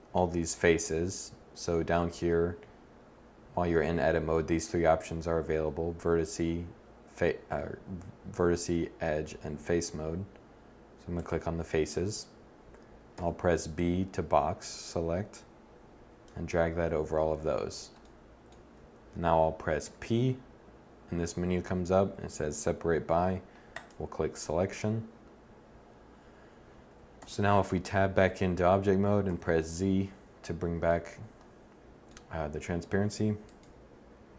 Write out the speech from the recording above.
all these faces. So down here, while you're in edit mode, these three options are available: vertice, edge, and face mode. So I'm going to click on the faces. I'll press B to box select and drag that over all of those. Now I'll press P and this menu comes up and it says separate by. We'll click selection. So now if we tab back into object mode and press Z to bring back the transparency,